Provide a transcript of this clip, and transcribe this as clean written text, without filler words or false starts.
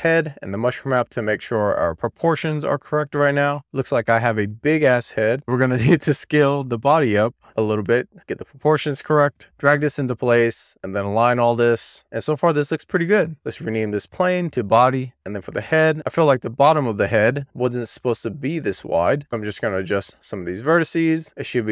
head and the mushroom map to make sure our proportions are correct right now. Looks like I have a big ass head. We're going to need to scale the body up a little bit, get the proportions correct, drag this into place, and then align all this. And so far this looks pretty good. Let's rename this plane to body. And then for the head, I feel like the bottom of the head wasn't supposed to be this wide. I'm just going to adjust some of these vertices. It should be